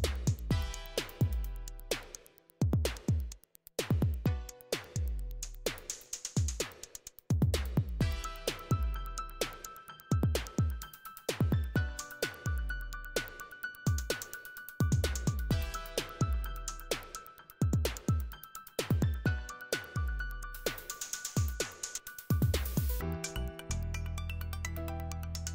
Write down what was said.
(no speech)